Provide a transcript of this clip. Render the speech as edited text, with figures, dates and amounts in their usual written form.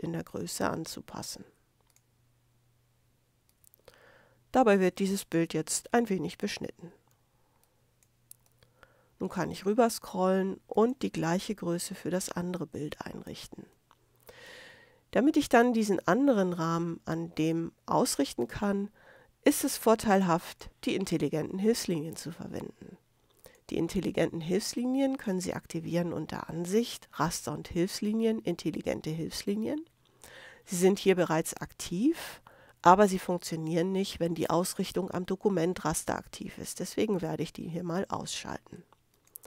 in der Größe anzupassen. Dabei wird dieses Bild jetzt ein wenig beschnitten. Nun kann ich rüber scrollen und die gleiche Größe für das andere Bild einrichten. Damit ich dann diesen anderen Rahmen an dem ausrichten kann, ist es vorteilhaft, die intelligenten Hilfslinien zu verwenden. Die intelligenten Hilfslinien können Sie aktivieren unter Ansicht, Raster und Hilfslinien, intelligente Hilfslinien. Sie sind hier bereits aktiv, aber sie funktionieren nicht, wenn die Ausrichtung am Dokumentraster aktiv ist. Deswegen werde ich die hier mal ausschalten.